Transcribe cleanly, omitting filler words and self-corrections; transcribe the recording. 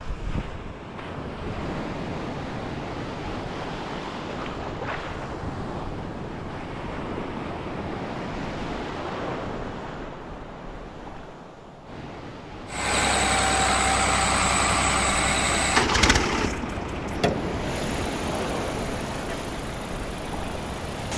(no speech)